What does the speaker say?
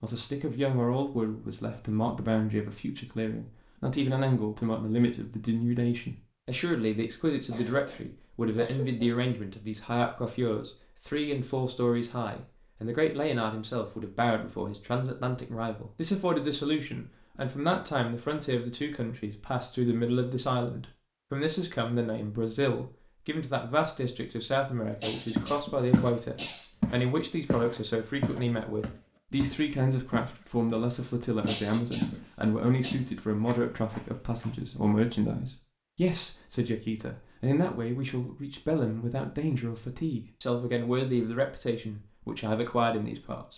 Not a stick of young or old wood was left to mark the boundary of a future clearing, not even an angle to mark the limit of the denudation. Assuredly, the exquisites of the Directory would have envied the arrangement of these hayat coiffures, 3 and 4 stories high, and the great Leonard himself would have bowed before his transatlantic rival. This afforded the solution, and from that time the frontier of the two countries passed through the middle of this island. From this has come the name Brazil, given to that vast district of South America which is crossed by the equator, and in which these products are so frequently met with. These 3 kinds of craft formed the lesser flotilla of the Amazon, and were only suited for a moderate traffic of passengers or merchandise. "Yes," said Yaquita, "and in that way we shall reach Belem without danger or fatigue." Self again worthy of the reputation which I have acquired in these parts.